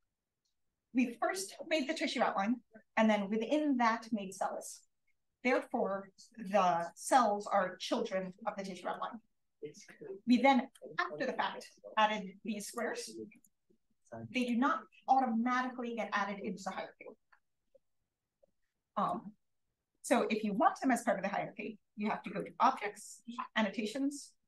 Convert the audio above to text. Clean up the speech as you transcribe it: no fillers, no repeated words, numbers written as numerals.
We first made the tissue outline, and then within that made cells. Therefore, the cells are children of the tissue outline. We then, after the fact, added these squares. They do not automatically get added into the hierarchy. So if you want them as part of the hierarchy, you have to go to Objects, Annotations,